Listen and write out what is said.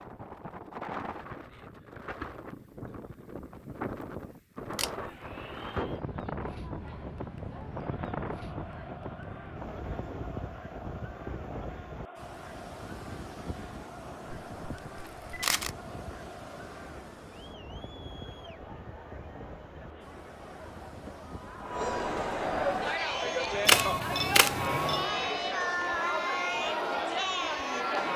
(no speech)